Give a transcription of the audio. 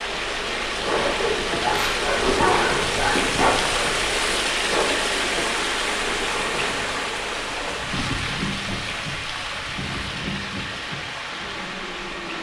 (no speech)